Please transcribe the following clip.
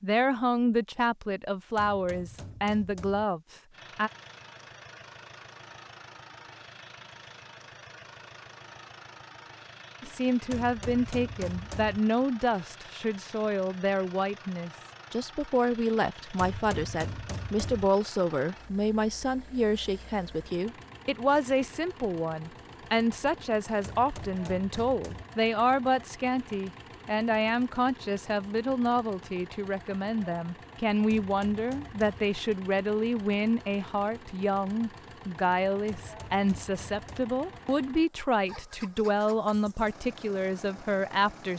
There hung the chaplet of flowers and the glove. Seemed to have been taken that no dust should soil their whiteness. Just before we left, my father said, "Mr. Bolsover, may my son here shake hands with you?" It was a simple one, and such as has often been told. They are but scanty, and I am conscious have little novelty to recommend them. Can we wonder that they should readily win a heart young, guileless, and susceptible? Would be trite to dwell on the particulars of her after